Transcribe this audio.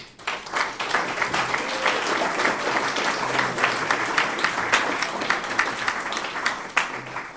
(no speech)